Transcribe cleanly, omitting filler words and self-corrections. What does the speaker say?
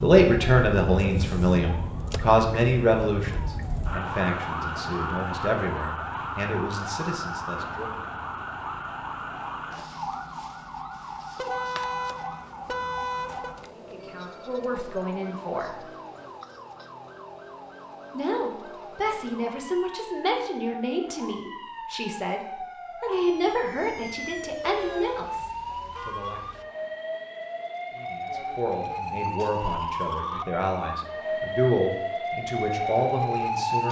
The late return of the Hellenes from Ilium caused many revolutions, and factions ensued almost everywhere, and it was the citizens thus driven. Bank account were worth going in for. No, Bessie never so much as mentioned your name to me, she said, like I had never heard that she did to anyone else. For the Athenians quarreled and made war upon each other with their allies, a duel into which all the Hellenes sooner